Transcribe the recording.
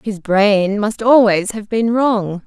His brain must always have been wrong.